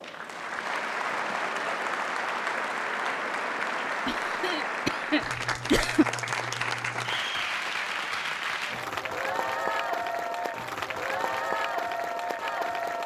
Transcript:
(no speech)